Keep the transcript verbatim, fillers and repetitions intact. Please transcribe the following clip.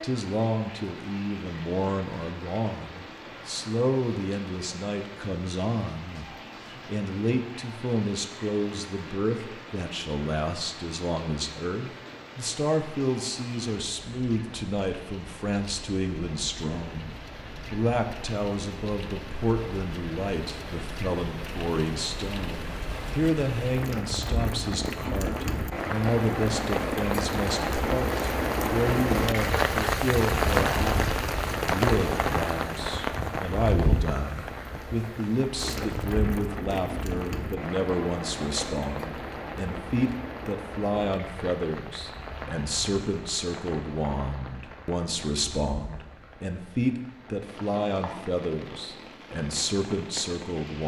'Tis long till eve and morn are gone, slow the endless night comes on, and late to fullness grows the birth that shall last as long as earth. The star-filled seas are smooth tonight from France to England strong. Black towers above the Portland light the felon quarry stone. Here the hangman stops his cart, and all the best of friends must part. Where you love, fulfill or I live, perhaps, and I will die, with lips that brim with laughter but never once respond, and feet that fly on feathers, and serpent-circled wand once respond, and feet that fly on feathers, and serpent-circled wand.